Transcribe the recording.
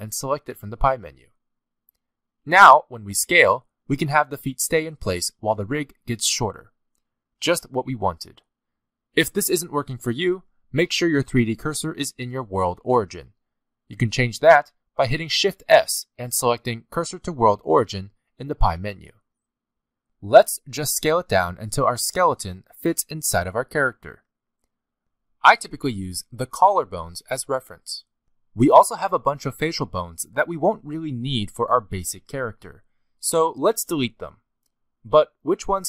and select it from the Pi menu. Now, when we scale, we can have the feet stay in place while the rig gets shorter. Just what we wanted. If this isn't working for you, make sure your 3D cursor is in your world origin. You can change that by hitting Shift-S and selecting Cursor to World Origin in the Pi menu. Let's just scale it down until our skeleton fits inside of our character. I typically use the collarbones as reference. We also have a bunch of facial bones that we won't really need for our basic character, so let's delete them. But which ones